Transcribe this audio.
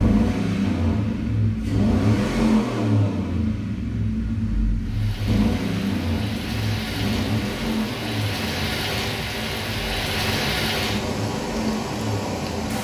(no speech)